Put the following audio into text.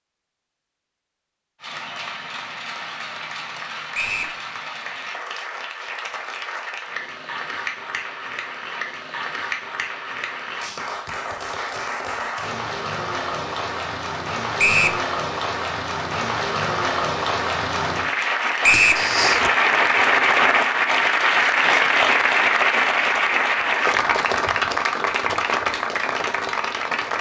(no speech)